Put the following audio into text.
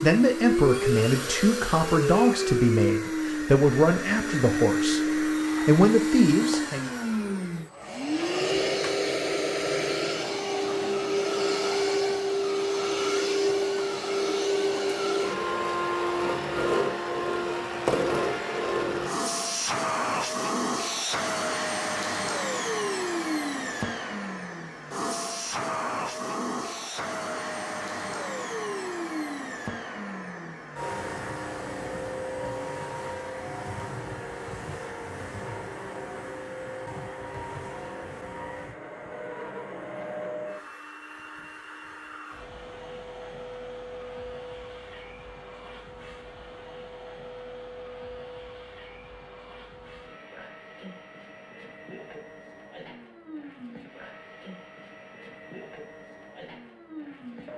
Then the emperor commanded 2 copper dogs to be made that would run after the horse. And when the thieves